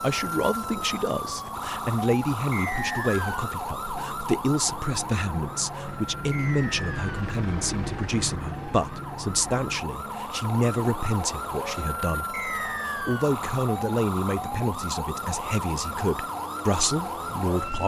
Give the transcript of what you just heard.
I should rather think she does. And Lady Henry pushed away her coffee cup with the ill-suppressed vehemence which any mention of her companion seemed to produce in her. But, substantially, she never repented what she had done. Although Colonel Delaney made the penalties of it as heavy as he could, Russell, Lord